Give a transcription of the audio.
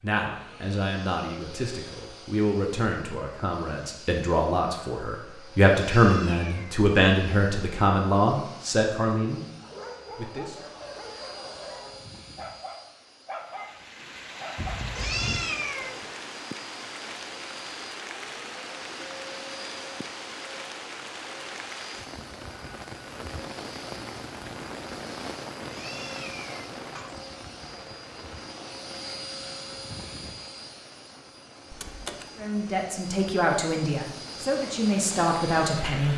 Now, as I am not egotistical, we will return to our comrades and draw lots for her. You have determined, then, to abandon her to the common law, said Carlini. With this, debts and take you out to India, so that you may start without a penny.